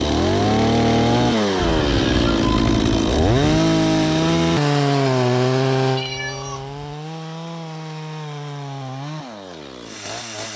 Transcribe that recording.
(no speech)